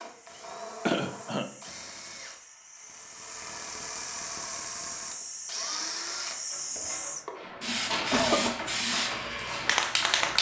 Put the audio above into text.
(no speech)